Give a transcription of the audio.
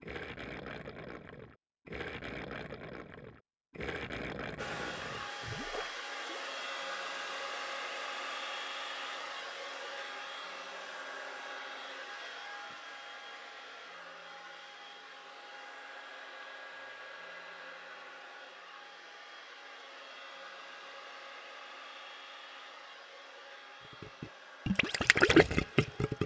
(no speech)